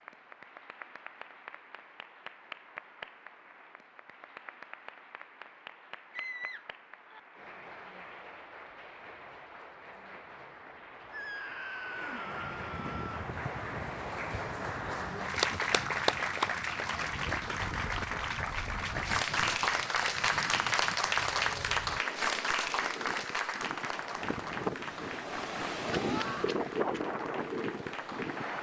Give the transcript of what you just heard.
(no speech)